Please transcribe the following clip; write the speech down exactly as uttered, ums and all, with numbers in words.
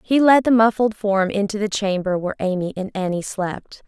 He led the muffled form into the chamber where Amy and Annie slept.